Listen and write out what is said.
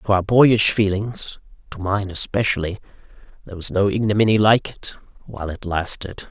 To our boyish feelings, to mine especially, there was no ignominy like it, while it lasted.